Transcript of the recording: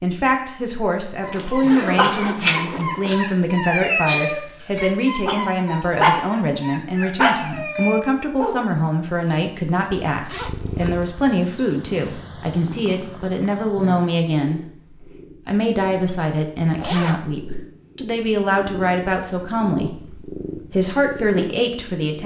In fact, his horse, after pulling the reins from his hands and fleeing from the Confederate fire, had been retaken by a member of his own regiment and returned to him. A more comfortable summer home for a night could not be asked, and there was plenty of food, too. I can see it, but it never will know me again. I may die beside it, and I cannot weep. Should they be allowed to ride about so calmly? His heart fairly ached for the attack.